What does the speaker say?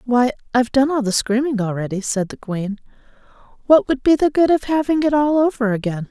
"Why, I've done all the screaming already," said the Queen. "What would be the good of having it all over again?"